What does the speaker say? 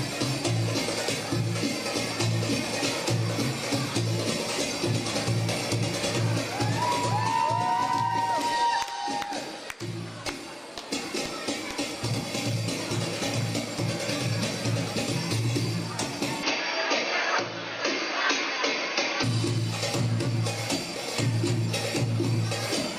(no speech)